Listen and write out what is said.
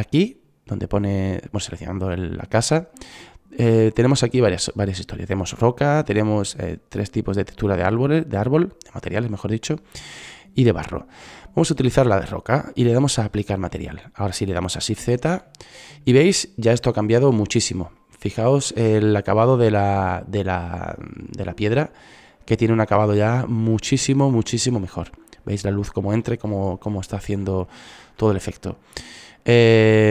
aquí, donde pone, seleccionando la casa, tenemos aquí varias historias. Tenemos roca, tenemos 3 tipos de textura de árbol, de materiales, mejor dicho, y de barro. Vamos a utilizar la de roca y le damos a aplicar material. Ahora sí le damos a Shift Z y veis, ya esto ha cambiado muchísimo. Fijaos el acabado de la piedra, que tiene un acabado ya muchísimo mejor. Veis la luz como entra y cómo está haciendo todo el efecto.